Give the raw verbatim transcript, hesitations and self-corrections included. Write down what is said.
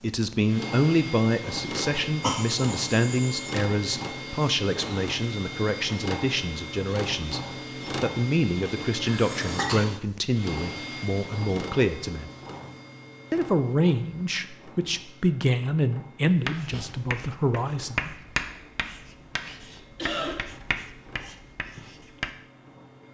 It has been only by a succession of misunderstandings, errors, partial explanations, and the corrections and additions of generations that the meaning of the Christian doctrine has grown continually more and more clear to men. Instead of a range which began and ended just above the horizon,